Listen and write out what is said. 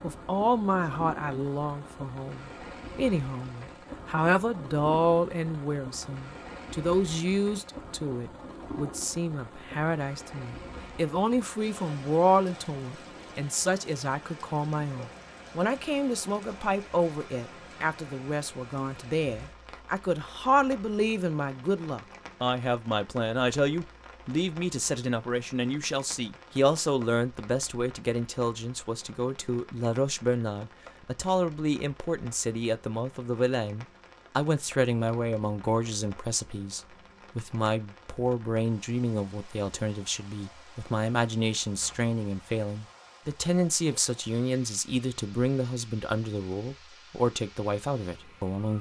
With all my heart I long for home, any home, however dull and wearisome to those used to it, would seem a paradise to me, if only free from brawl and tumult, and such as I could call my own. When I came to smoke a pipe over it, after the rest were gone to bed, I could hardly believe in my good luck. I have my plan, I tell you. Leave me to set it in operation, and you shall see. He also learned the best way to get intelligence was to go to La Roche-Bernard, a tolerably important city at the mouth of the Vilaine. I went threading my way among gorges and precipices, with my poor brain dreaming of what the alternative should be, with my imagination straining and failing. The tendency of such unions is either to bring the husband under the rule, or take the wife out of it.